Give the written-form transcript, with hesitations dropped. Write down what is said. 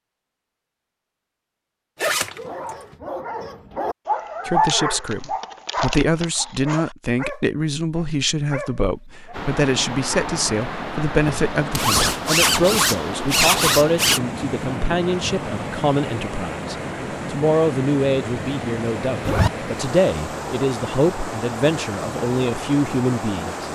The ship's crew. But the others did not think it reasonable he should have the boat, but that it should be set to sail for the benefit of the company. And at Crossroads, we talk about it into the companionship of common enterprise. Tomorrow the new age will be here, no doubt, but today it is the hope and adventure of only a few human beings.